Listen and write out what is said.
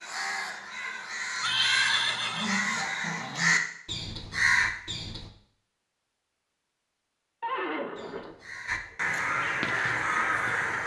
(no speech)